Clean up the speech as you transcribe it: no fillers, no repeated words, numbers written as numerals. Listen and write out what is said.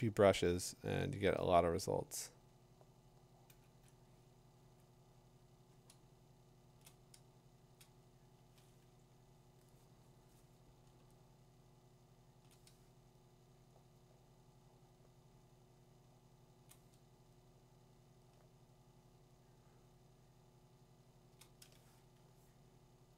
few brushes and you get a lot of results.